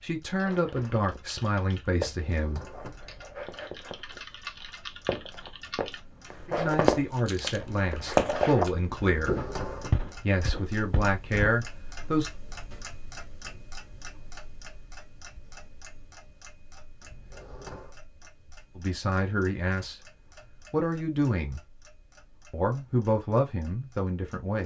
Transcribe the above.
She turned up a dark, smiling face to him. Recognized the artist at last, full and clear. Yes, with your black hair, those... Beside her, he asked, "What are you doing?" Or, who both love him, though in different ways.